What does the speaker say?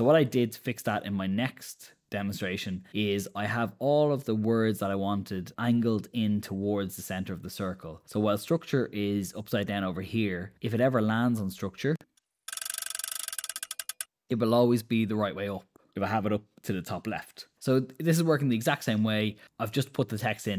So what I did to fix that in my next demonstration is I have all of the words that I wanted angled in towards the center of the circle. So while structure is upside down over here, if it ever lands on structure, it will always be the right way up if I have it up to the top left. So this is working the exact same way. I've just put the text in